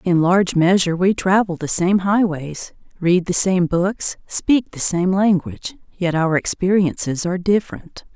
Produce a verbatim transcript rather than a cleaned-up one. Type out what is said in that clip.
In large measure, we travel the same highways, read the same books, speak the same language, yet our experiences are different.